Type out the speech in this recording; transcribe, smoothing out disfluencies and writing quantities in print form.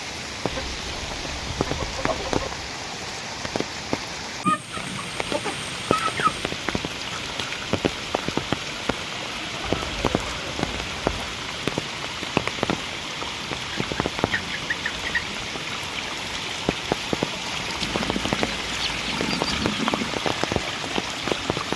(no speech)